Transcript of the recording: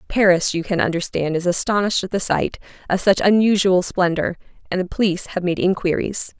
Paris, you can understand, is astonished at the sight of such unusual splendor, and the police have made inquiries.